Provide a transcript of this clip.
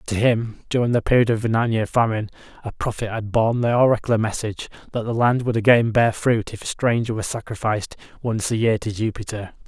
To him, during the period of the 9-year famine, a prophet had borne the oracular message that the land would again bear fruit if a stranger was sacrificed once a year to Jupiter.